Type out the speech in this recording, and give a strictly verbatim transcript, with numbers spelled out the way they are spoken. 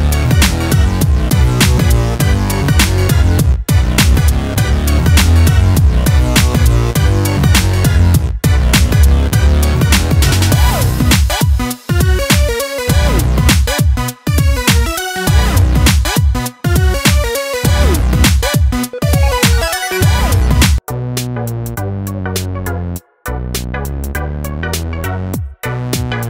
(no speech)